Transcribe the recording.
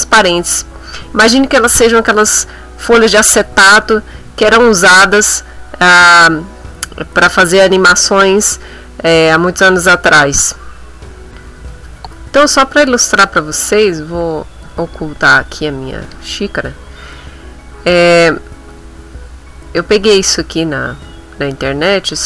transparentes. Imagine que elas sejam aquelas folhas de acetato que eram usadas para fazer animações há muitos anos atrás. Então, só para ilustrar para vocês, vou ocultar aqui a minha xícara. Eu peguei isso aqui na internet